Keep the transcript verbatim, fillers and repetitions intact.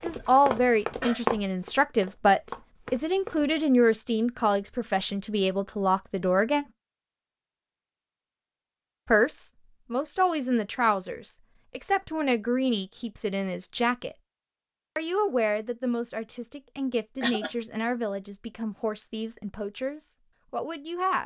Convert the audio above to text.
This is all very interesting and instructive, but is it included in your esteemed colleague's profession to be able to lock the door again? Purse? Most always in the trousers, except when a greenie keeps it in his jacket. Are you aware that the most artistic and gifted natures in our villages become horse thieves and poachers? What would you have?